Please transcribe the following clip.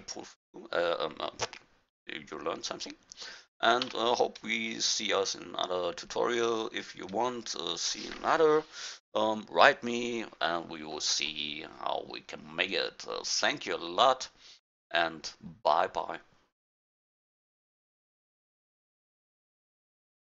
you learned something. And hope we see us in another tutorial. If you want to see another, write me and we will see how we can make it. Thank you a lot and bye bye.